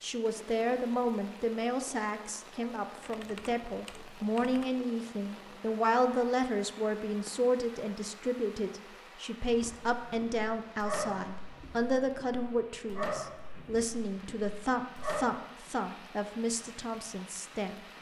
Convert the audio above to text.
She was there the moment the mail sacks came up from the depot, morning and evening, and while the letters were being sorted and distributed, she paced up and down outside, under the cottonwood trees, listening to the thump, thump, thump of Mr. Thompson's stamp.